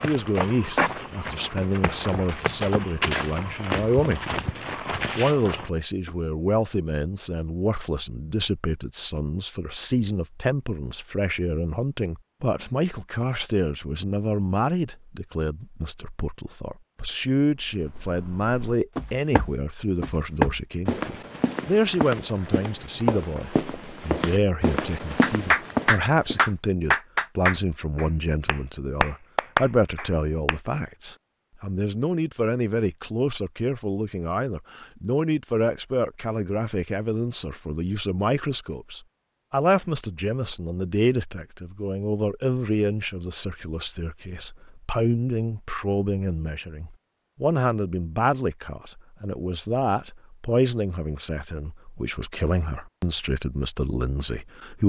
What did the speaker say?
He was going east after spending the summer at a celebrated ranch in Wyoming, one of those places where wealthy men send worthless and dissipated sons for a season of temperance, fresh air and hunting. But Michael Carstairs was never married, declared Mr. Portlethorpe. Pursued, she had fled madly anywhere through the first door she came to. There she went sometimes to see the boy, and there he had taken a fever. Perhaps, he continued, glancing from one gentleman to the other, I'd better tell you all the facts. And there's no need for any very close or careful looking either. No need for expert calligraphic evidence or for the use of microscopes. I left Mr. Jemison and the day detective going over every inch of the circular staircase, pounding, probing and measuring. One hand had been badly cut, and it was that, poisoning having set in, which was killing her, demonstrated Mr. Lindsay, who